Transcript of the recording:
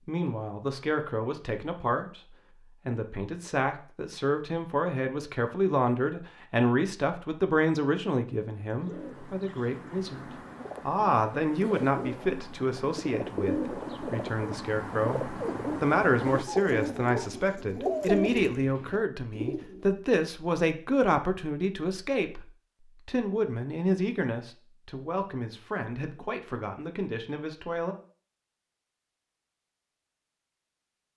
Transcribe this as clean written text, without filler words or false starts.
Meanwhile, the Scarecrow was taken apart, and the painted sack that served him for a head was carefully laundered and restuffed with the brains originally given him by the Great Wizard. "Ah, then you would not be fit to associate with," returned the Scarecrow. "The matter is more serious than I suspected. It immediately occurred to me that this was a good opportunity to escape." Tin Woodman, in his eagerness to welcome his friend, had quite forgotten the condition of his toilet.